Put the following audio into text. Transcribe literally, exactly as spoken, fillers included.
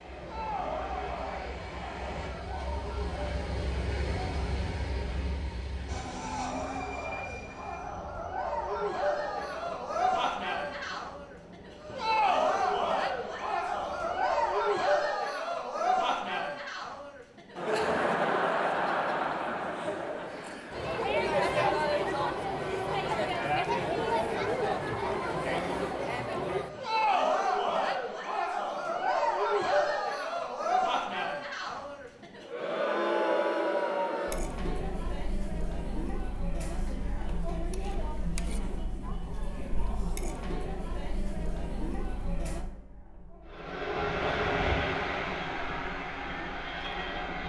(no speech)